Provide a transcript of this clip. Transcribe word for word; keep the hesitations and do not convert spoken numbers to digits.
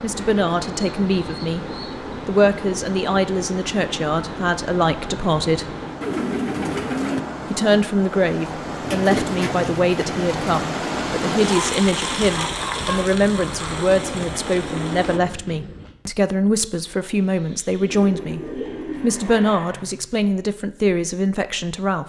Mister Bernard had taken leave of me. The workers and the idlers in the churchyard had alike departed. He turned from the grave and left me by the way that he had come, but the hideous image of him and the remembrance of the words he had spoken never left me. Together in whispers for a few moments they rejoined me. Mister Bernard was explaining the different theories of infection to Ralph.